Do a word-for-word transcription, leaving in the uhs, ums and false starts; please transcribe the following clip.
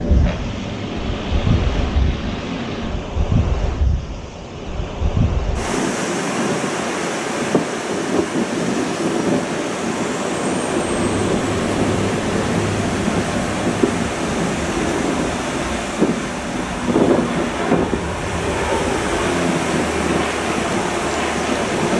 (no speech)